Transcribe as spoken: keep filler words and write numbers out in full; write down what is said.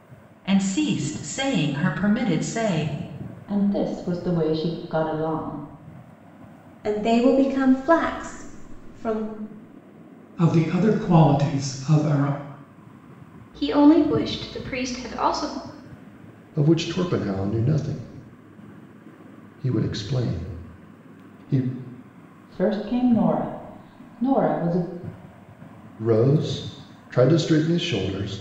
and ceased saying her permitted say. And this was the way she got along. And they will become flax from... of the other qualities of Aram. He only wished the priest had also... of which Torpenhow knew nothing. He would explain. He... First came Nora. Nora was a... Rose tried to straighten his shoulders,